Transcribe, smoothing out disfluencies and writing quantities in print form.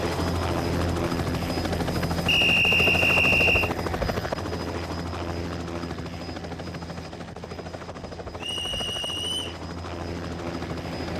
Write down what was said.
(no speech)